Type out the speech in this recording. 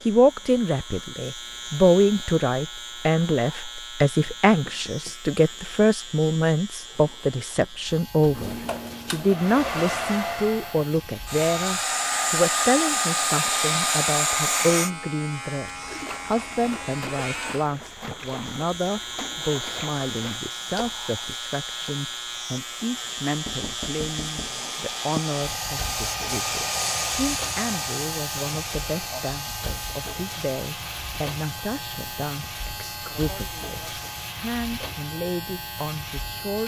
He walked in rapidly, bowing to right and left as if anxious to get the first moments of the reception over. He did not listen to or look at Vera, who was telling her something about her own green dress. Husband and wife glanced at one another, both smiling with self-satisfaction and each mentally claiming the honor of this visit. Prince Andrew was one of the best dancers of his day, and Natasha danced exquisitely. Hands and laid it on his shoulders.